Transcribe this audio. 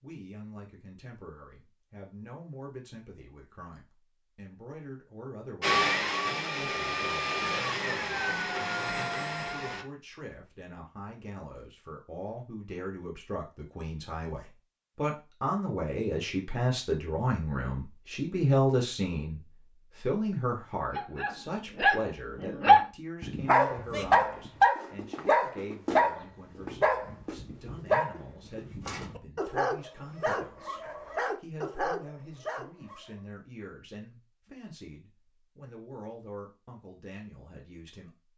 We, unlike a contemporary, have no morbid sympathy with crime, embroidered or otherwise. To report shrift and a high gallows for all who dare to obstruct the Queen's highway. But on the way, as she passed the drawing-room, she beheld a scene filling her heart with such pleasure that the tears came into her eyes, and she forgave the delinquent herself. These dumb animals had been Toby's confidants. He had poured out his griefs in their ears, and fancied, when the world or Uncle Daniel had used him